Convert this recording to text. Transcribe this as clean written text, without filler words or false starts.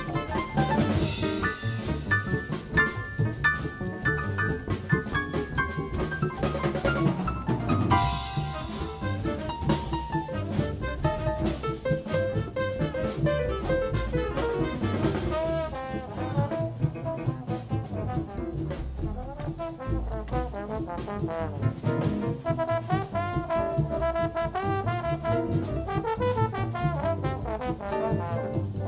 (no speech)